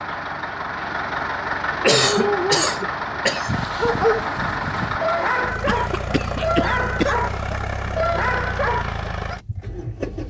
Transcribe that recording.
(no speech)